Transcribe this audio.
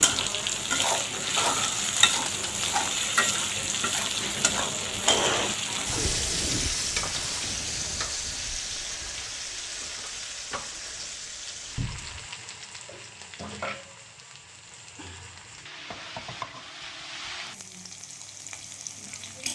(no speech)